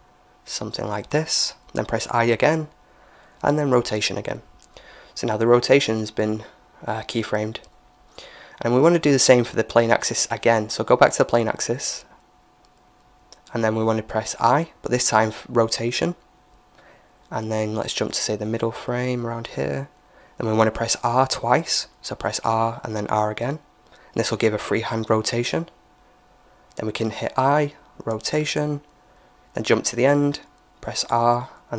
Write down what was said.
something like this, then press I again, and then rotation again. So now the rotation's been keyframed. And we want to do the same for the plane axis again. So go back to the plane axis, and then we want to press I, but this time rotation. And then let's jump to say the middle frame around here. And we want to press R twice, so press R and then R again. And this will give a freehand rotation. Then we can hit I, rotation, then jump to the end, press R, and